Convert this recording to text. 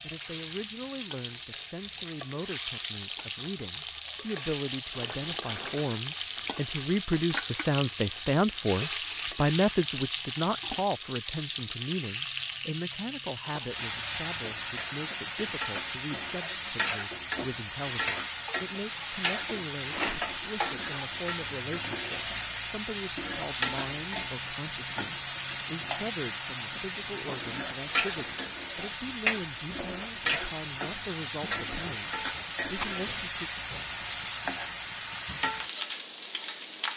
that if they originally learned the sensory motor technique of reading, the ability to identify forms, and to reproduce the sounds they stand for, by methods which did not call for attention to meaning, a mechanical habit was established which makes it difficult to read subsequently with intelligence. It makes connecting links explicit in the form of relationship. Something which is called mind or consciousness is severed from the physical organs of activity. Let it be known in detail upon what the result depends. We can look to see